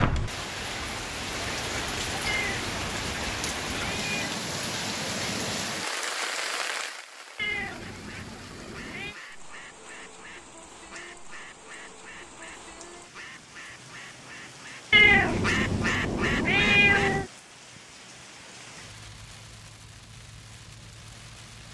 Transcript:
(no speech)